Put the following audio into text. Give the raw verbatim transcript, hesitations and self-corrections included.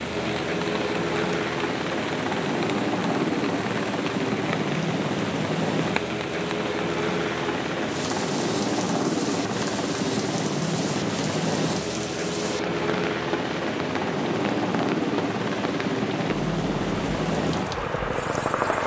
(no speech)